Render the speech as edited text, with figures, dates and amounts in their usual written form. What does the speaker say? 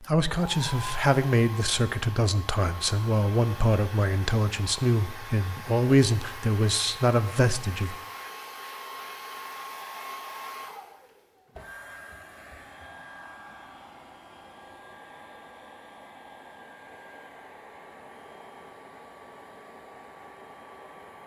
I was conscious of having made the circuit 12 times, and while one part of my intelligence knew, in all reason, there was not a vestige of